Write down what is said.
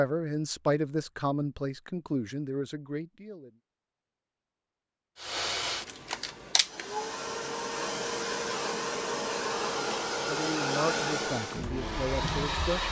However, in spite of this commonplace conclusion, there is a great deal in remarkable faculty of play up to its